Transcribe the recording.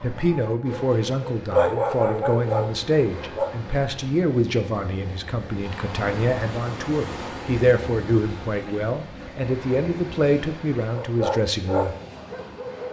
Peppino, before his uncle died, thought of going on the stage, and passed a year with Giovanni and his company in Catania and on tour. He therefore knew him quite well, and at the end of the play took me round to his dressing room.